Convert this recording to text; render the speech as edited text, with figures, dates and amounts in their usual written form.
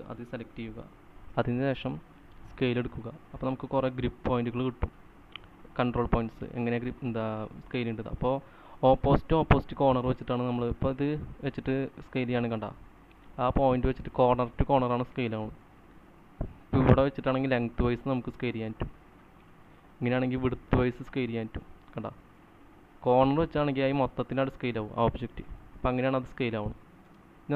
അത് സെലക്ട് ചെയ്യുക. അതിനുശേഷം സ്കെയിൽ എടുക്കുക. അപ്പോൾ നമുക്ക് കുറേ ഗ്രിപ്പ് പോയിന്റുകൾ കിട്ടും, കൺട്രോൾ പോയിൻറ്റ്സ് എങ്ങനെ സ്കെയിൽ ഉണ്ട്. അപ്പോൾ ഓപ്പോസിറ്റ് കോർണർ വെച്ചിട്ടാണ് നമ്മൾ ഇപ്പോൾ ഇത് വെച്ചിട്ട് സ്കെയിൽ ചെയ്യാണ്. കണ്ട ആ പോയിന്റ് വെച്ചിട്ട് കോർണർ ടു കോർണറാണ് സ്കെയിൽ ആവുന്നത്. ഇപ്പോൾ ഇവിടെ വെച്ചിട്ടാണെങ്കിൽ ലെങ്ത് വൈസ് നമുക്ക് സ്കെയിൽ ചെയ്യാൻ പറ്റും, ഇങ്ങനെയാണെങ്കിൽ വിഡ്ത്ത് വൈസ് സ്കെയിൽ ചെയ്യാൻ പറ്റും. കണ്ട കോർണർ വെച്ചാണെങ്കിൽ അത് മൊത്തത്തിനായിട്ട് സ്കെയിൽ ആവും ആ ഓബ്ജക്റ്റ്. അപ്പോൾ അങ്ങനെയാണ് അത് സ്കെയിൽ ആവുന്നത്.